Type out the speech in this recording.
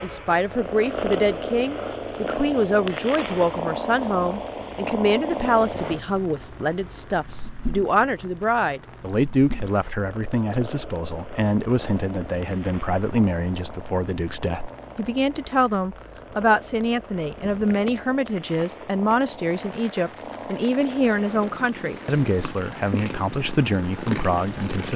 In spite of her grief for the dead king, the queen was overjoyed to welcome her son home, and commanded the palace to be hung with splendid stuffs to do honour to the bride. The late duke had left her everything at his disposal, and it was hinted that they had been privately married just before the duke's death. He began to tell them about St. Anthony and of the many hermitages and monasteries in Egypt, and even here in his own country. Adam Geisler, having accomplished the journey from Prague in considerable